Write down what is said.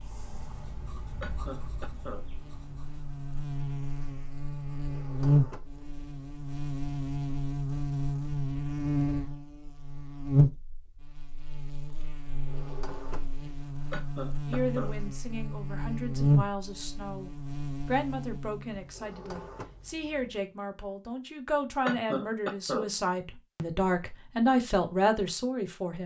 Hear the wind singing over hundreds of miles of snow. Grandmother broke in excitedly. "See here, Jake Marpole, don't you go trying to add murder to suicide." In the dark, and I felt rather sorry for him.